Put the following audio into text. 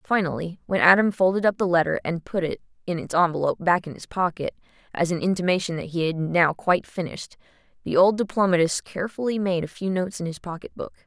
Finally, when Adam folded up the letter and put it in its envelope back in his pocket, as an intimation that he had now quite finished, the old diplomatist carefully made a few notes in his pocketbook.